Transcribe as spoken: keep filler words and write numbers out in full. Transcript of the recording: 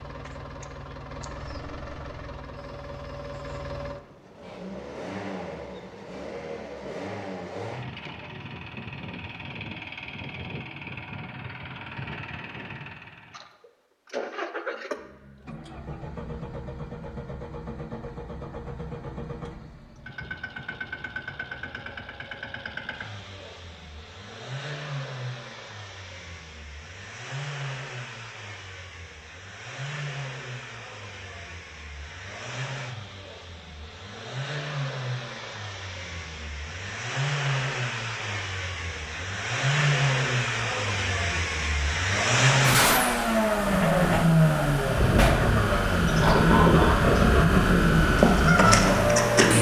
(no speech)